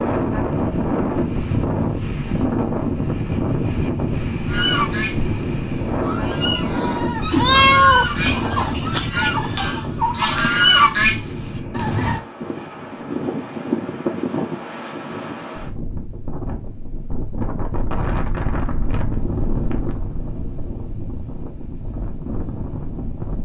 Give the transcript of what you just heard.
(no speech)